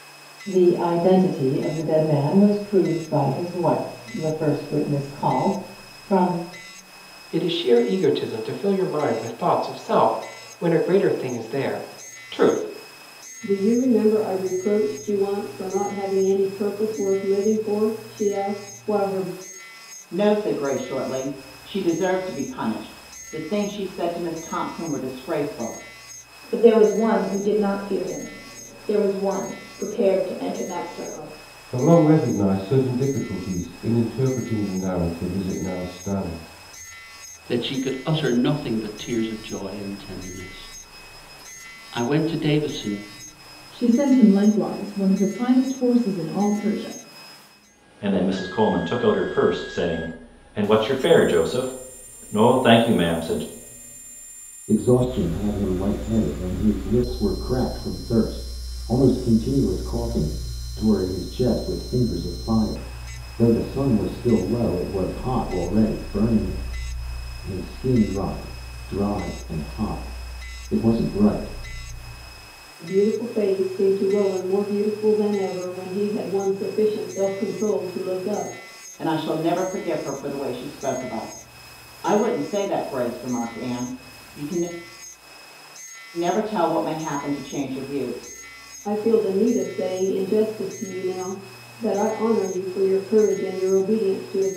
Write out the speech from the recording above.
The identity of the dead man was proved by his wife, the first witness called, from "It is sheer egotism to fill your mind with thoughts of self when a greater thing is there, truth." "Do you remember I reproached you once for not having any purpose worth living for?" she asked. "No," said Grace shortly. "She deserved to be punished. The things she said to Miss Thompson were disgraceful." But there was one who did not fear him. There was one prepared to enter that circle. "I've long recognized certain difficulties in interpreting the narrative as it now stands." That she could utter nothing but tears of joy and tenderness. "I went to Davison." She sent him likewise one of the finest horses in all Persia. And then Mrs. Coleman took out her purse, saying, "And what's your fare, Joseph?" "No, thank you, ma'am," said. Exhaustion had him lightheaded, and his lips were cracked from thirst. Almost continuous coughing tore his chest with fingers of fire. Though the sun was still low, it was hot already, burning his skin dry and hot. It wasn't bright. The beautiful face seemed to Roland more beautiful than ever when he had won sufficient self-control to look up. "And I shall never forgive her for the way she spoke of us." "I wouldn't say that, Grace," remarked Anne. "You can never tell what may happen to change your views." "I feel the need of saying in justice to you now that I honor you for your courage and your obedience to